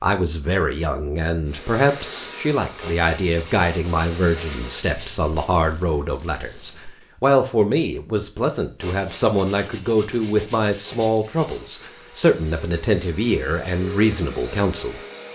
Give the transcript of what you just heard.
I was very young, and perhaps she liked the idea of guiding my virgin steps on the hard road of letters; while for me it was pleasant to have some one I could go to with my small troubles, certain of an attentive ear and reasonable counsel.